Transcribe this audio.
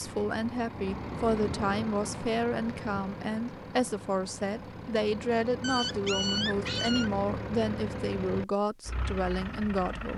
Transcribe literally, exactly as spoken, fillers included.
peaceful and happy, for the time was fair and calm, and, as aforesaid, they dreaded not the Roman hosts any more than if they were gods dwelling in godhood.